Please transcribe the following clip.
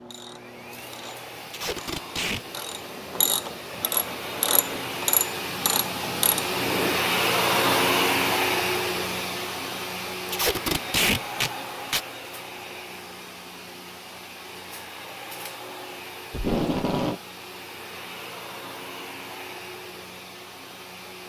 (no speech)